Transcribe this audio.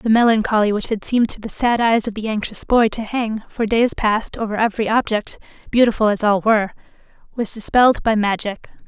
The melancholy which had seemed to the sad eyes of the anxious boy to hang, for days past, over every object, beautiful as all were, was dispelled by magic.